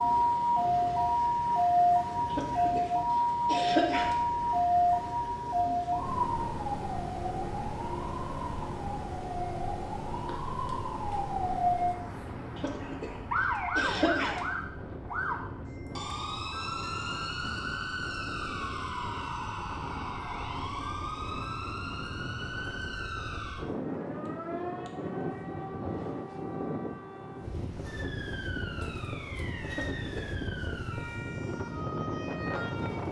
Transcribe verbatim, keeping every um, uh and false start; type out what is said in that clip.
(no speech)